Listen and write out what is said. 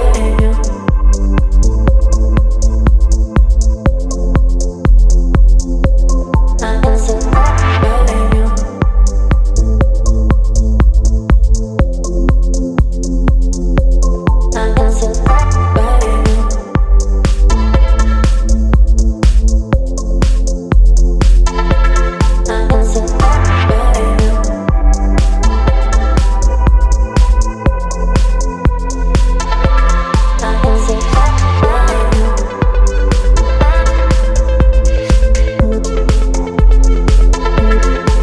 (no speech)